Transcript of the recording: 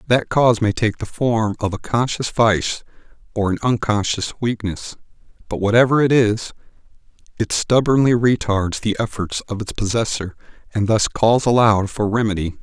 That cause may take the form of a conscious vice or an unconscious weakness. But whatever it is, it stubbornly retards the efforts of its possessor and thus calls aloud for remedy